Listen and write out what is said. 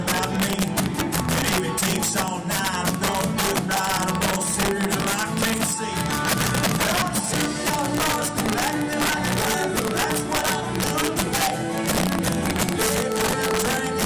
(no speech)